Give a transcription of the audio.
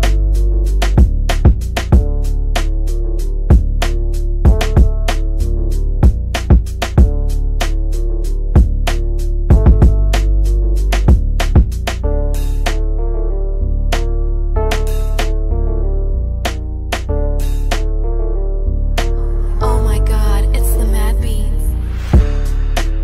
(no speech)